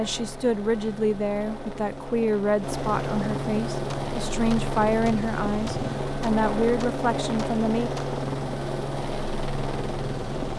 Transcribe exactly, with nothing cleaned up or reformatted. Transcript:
As she stood rigidly there, with that queer red spot on her face, a strange fire in her eyes, and that weird reflection from the meat.